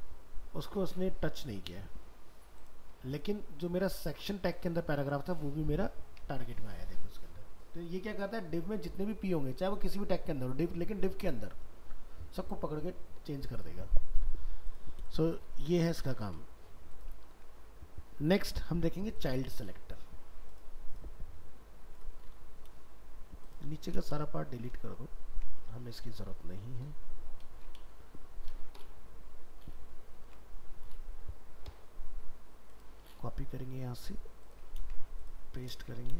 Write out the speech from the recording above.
उसको उसने टच नहीं किया, लेकिन जो मेरा सेक्शन टैग के अंदर पैराग्राफ था वो भी मेरा टारगेट में आया। देखो उसके अंदर तो ये क्या करता है, डिव में जितने भी पी होंगे, चाहे वो किसी भी टैग के अंदर हो, डिव, लेकिन डिव के अंदर सबको पकड़ के चेंज कर देगा। सो ये है इसका काम। नेक्स्ट हम देखेंगे चाइल्ड सेलेक्टर। नीचे का सारा पार्ट डिलीट कर दो, हमें इसकी ज़रूरत नहीं है। कॉपी करेंगे यहाँ से, पेस्ट करेंगे,